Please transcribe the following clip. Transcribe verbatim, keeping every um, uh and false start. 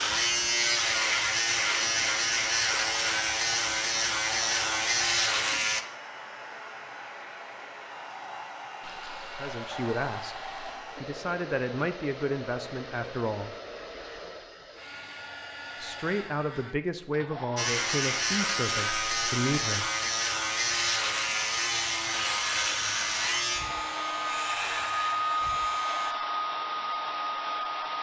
Present, she would ask. He decided that it might be a good investment after all. Straight out of the biggest wave of all, there came a sea serpent to meet her.